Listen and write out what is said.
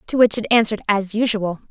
to which it answered as usual,